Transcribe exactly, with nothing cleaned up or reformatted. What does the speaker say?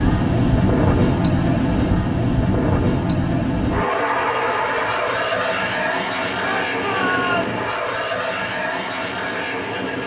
(no speech)